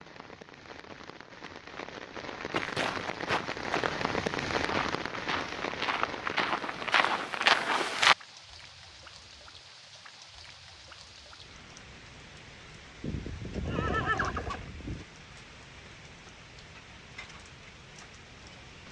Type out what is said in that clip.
(no speech)